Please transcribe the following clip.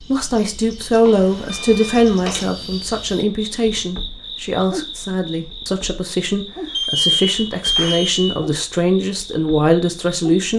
"Must I stoop so low as to defend myself from such an imputation?" she asked sadly. "Such a position a sufficient explanation of the strangest and wildest resolution?"